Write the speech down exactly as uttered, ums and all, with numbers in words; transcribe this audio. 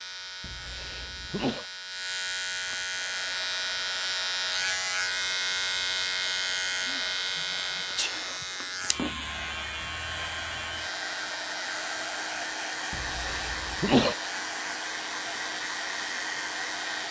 (no speech)